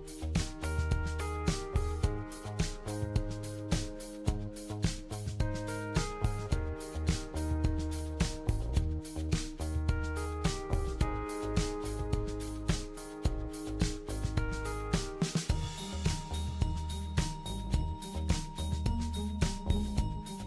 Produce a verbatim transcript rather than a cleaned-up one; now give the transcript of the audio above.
(no speech)